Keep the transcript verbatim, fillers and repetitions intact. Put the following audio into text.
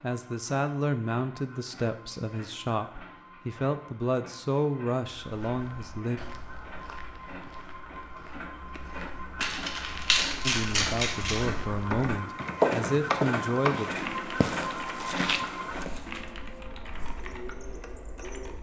As the saddler mounted the steps of his shop, he felt the blood so rush along his limbs without the door for a moment, as if to enjoy the